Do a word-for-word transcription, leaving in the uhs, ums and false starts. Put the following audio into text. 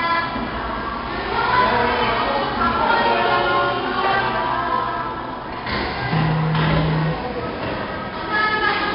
(no speech)